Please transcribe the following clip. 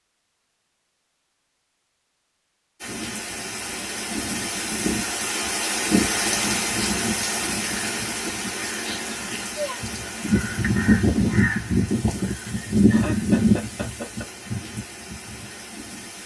(no speech)